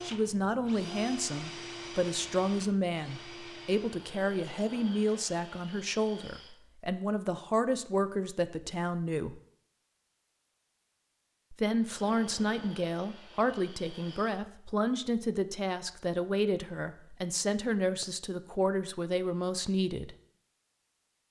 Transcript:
She was not only handsome, but as strong as a man, able to carry a heavy meal sack on her shoulder, and one of the hardest workers that the town knew. Then Florence Nightingale, hardly taking breath, plunged into the task that awaited her and sent her nurses to the quarters where they were most needed.